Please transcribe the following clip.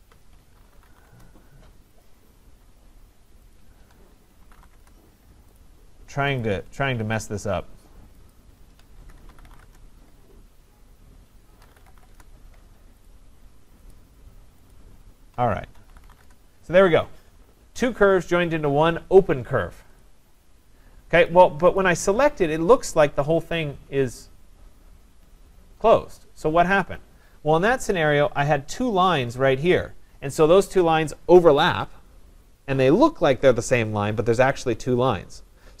Trying to mess this up. All right. So there we go. Two curves joined into one open curve. Okay, well, but when I select it, it looks like the whole thing is closed. So what happened? Well, in that scenario, I had two lines right here. And so those two lines overlap, and they look like they're the same line, but there's actually two lines.